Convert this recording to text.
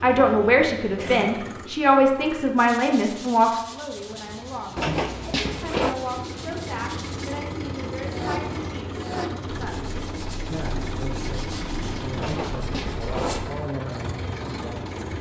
I don't know where she could have been. She always thinks of my lameness and walks slowly when I'm along. But this time Nora walked so fast that I didn't even dare try to retrieve her and keep up. Yeah, those things. She might just fall in the rain and come down.